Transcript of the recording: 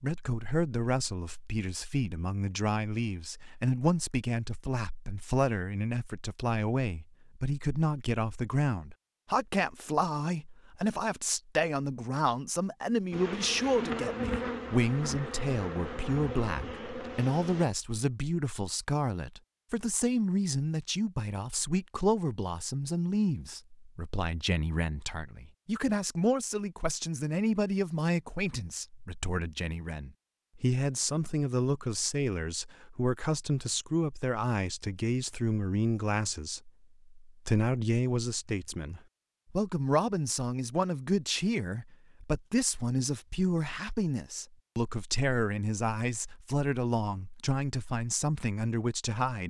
Redcoat heard the rustle of Peter's feet among the dry leaves, and at once began to flap and flutter in an effort to fly away, but he could not get off the ground. "I can't fly, and if I have to stay on the ground, some enemy will be sure to get me." Wings and tail were pure black, and all the rest was a beautiful scarlet. "For the same reason that you bite off sweet clover blossoms and leaves," replied Jenny Wren tartly. "You can ask more silly questions than anybody of my acquaintance," retorted Jenny Wren. He had something of the look of sailors who were accustomed to screw up their eyes to gaze through marine glasses. Thénardier was a statesman. "Welcome Robin's song is one of good cheer, but this one is of pure happiness." A look of terror in his eyes fluttered along, trying to find something under which to hide.